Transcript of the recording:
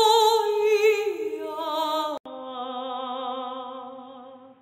(no speech)